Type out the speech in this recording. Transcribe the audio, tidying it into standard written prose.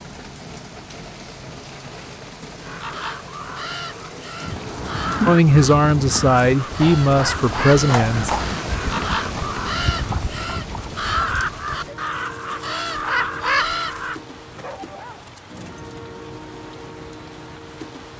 Throwing his arms aside, he must, for present ends,